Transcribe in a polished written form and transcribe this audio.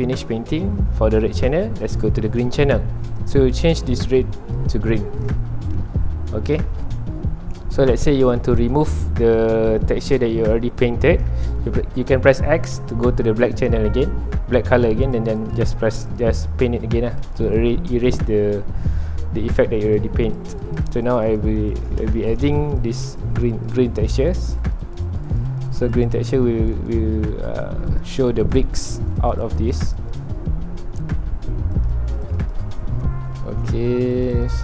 Finish painting. For the red channel, let's go to the green channel. So change this red to green. Okay, so let's say you want to remove the texture that you already painted. You can press X to go to the black channel again, black color again, and then just paint it again to erase the effect that you already paint. So now I'll be adding this green textures. So green texture will show the bricks out of this. Okay.